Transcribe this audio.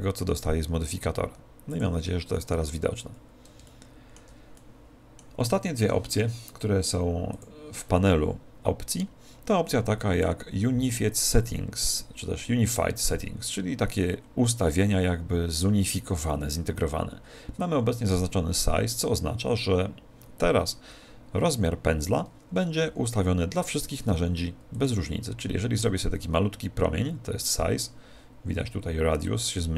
tego, co dostaję z modyfikatora. No i mam nadzieję, że to jest teraz widoczne. Ostatnie dwie opcje, które są w panelu opcji, to opcja taka jak Unified Settings, czy też Unified Settings, czyli takie ustawienia jakby zunifikowane, zintegrowane. Mamy obecnie zaznaczony size, co oznacza, że teraz rozmiar pędzla będzie ustawiony dla wszystkich narzędzi bez różnicy. Czyli jeżeli zrobię sobie taki malutki promień, to jest size, widać tutaj radius się